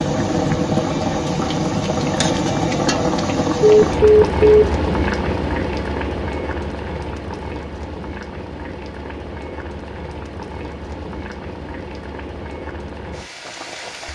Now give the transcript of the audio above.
(no speech)